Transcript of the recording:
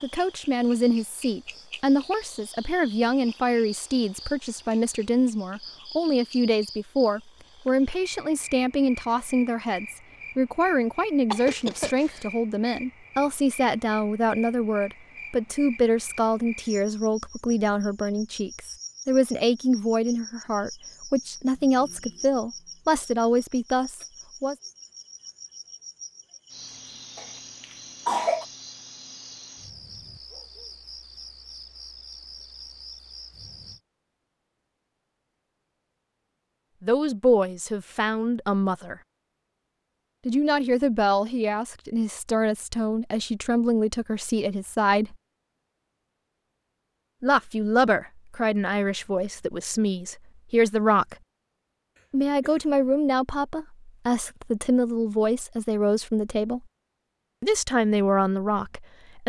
The coachman was in his seat, and the horses, a pair of young and fiery steeds purchased by Mr. Dinsmore only a few days before, were impatiently stamping and tossing their heads, requiring quite an exertion of strength to hold them in. Elsie sat down without another word, but 2 bitter scalding tears rolled quickly down her burning cheeks. There was an aching void in her heart, which nothing else could fill. Must it always be thus? Those boys have found a mother. Did you not hear the bell? He asked in his sternest tone as she tremblingly took her seat at his side. Luff, you lubber, cried an Irish voice that was Smee's. Here's the rock. May I go to my room now, Papa? Asked the timid little voice as they rose from the table. This time they were on the rock,